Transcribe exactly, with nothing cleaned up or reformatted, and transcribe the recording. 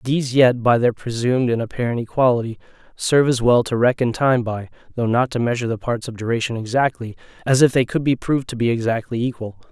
These yet, by their presumed and apparent equality, serve as well to reckon time by, though not to measure the parts of duration exactly, as if they could be proved to be exactly equal.